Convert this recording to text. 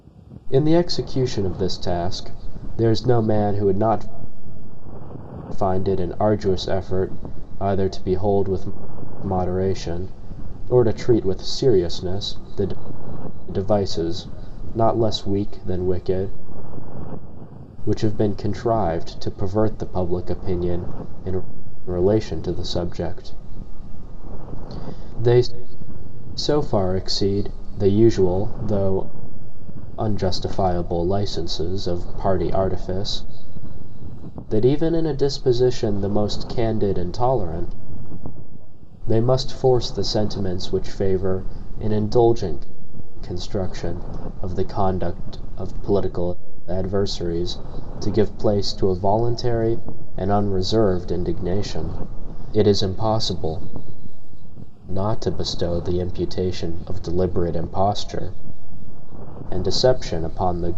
In the execution of this task, there is no man who would not find it an arduous effort either to behold with moderation, or to treat with seriousness the devices, not less weak than wicked, which have been contrived to pervert the public opinion in relation to the subject. They so far exceed the usual, though unjustifiable, licenses of party artifice, that even in a disposition the most candid and tolerant, they must force the sentiments which favor an indulgent construction of the conduct of political adversaries to give place to a voluntary and unreserved indignation. It is impossible not to bestow the imputation of deliberate imposture and deception upon the